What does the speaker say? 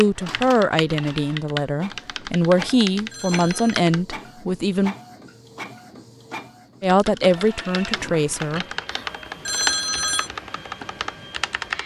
clue to her identity in the letter, and where he, for months on end, with even failed at every turn to trace her,